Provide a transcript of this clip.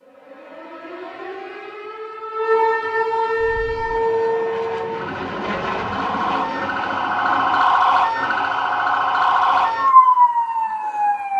(no speech)